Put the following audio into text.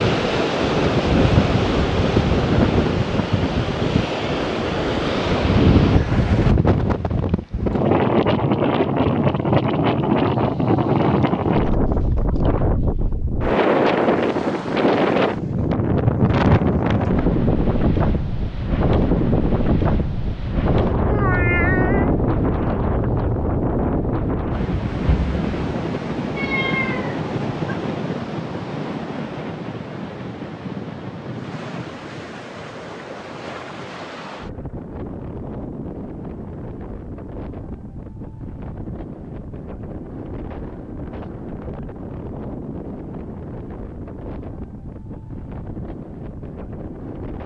(no speech)